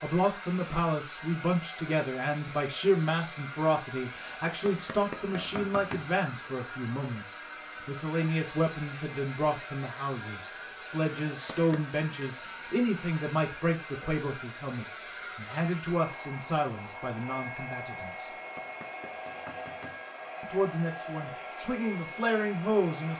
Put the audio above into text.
A block from the palace, we bunched together and, by sheer mass and ferocity, actually stopped the machine-like advance for a few moments. Miscellaneous weapons had been brought from the houses, sledges, stone benches, anything that might break the Quabos' helmets, and handed to us in silence by the non-combatants. Toward the next one, swinging the flaring hose in a